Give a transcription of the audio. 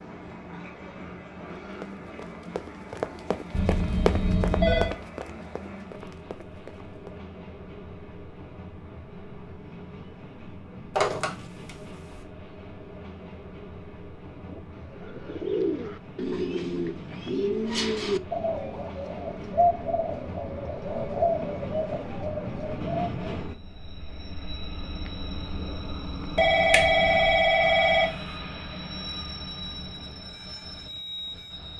(no speech)